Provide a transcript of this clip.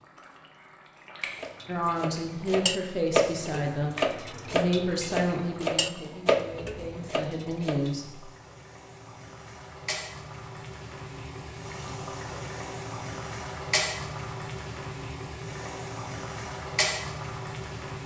Their arms and hid her face beside them. The neighbors silently began taking away things that had been used.